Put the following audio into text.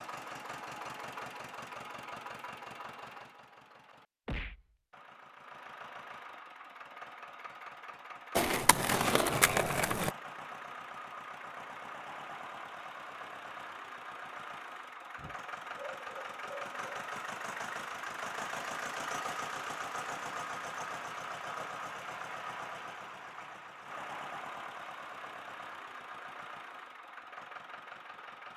(no speech)